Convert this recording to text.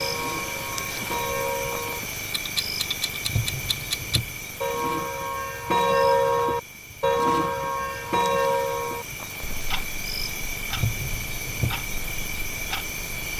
(no speech)